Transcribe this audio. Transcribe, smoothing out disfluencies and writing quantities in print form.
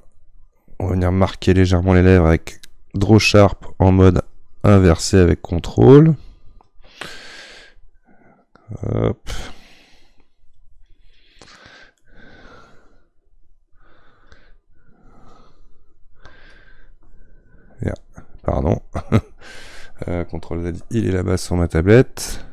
On va venir marquer légèrement les lèvres avec Draw Sharp en mode inversé avec CTRL. Hop. Pardon. CTRL Z, il est là-bas sur ma tablette.